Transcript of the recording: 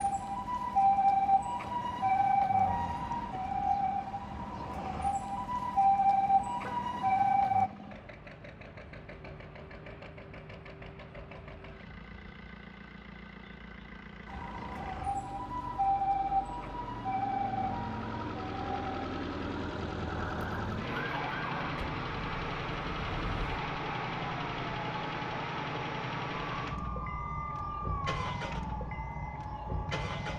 (no speech)